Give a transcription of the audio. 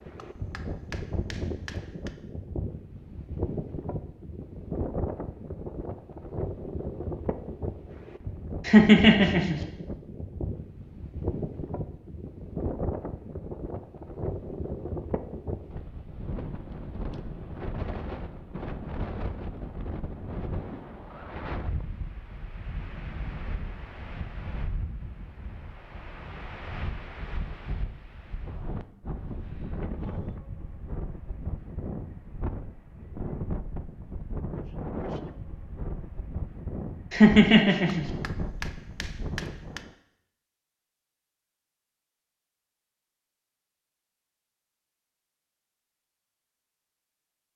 (no speech)